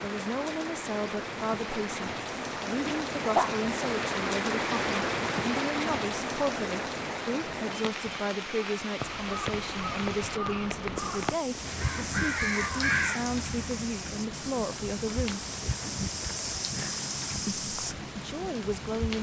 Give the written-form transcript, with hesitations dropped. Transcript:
There was no one in the cell but Father Peysson, reading the Gospel in solitude over the coffin, and the young novice Courfeyrac, who, exhausted by the previous night's conversation and the disturbing incidents of the day, was sleeping the deep sound sleep of youth on the floor of the other room. Joy was glowing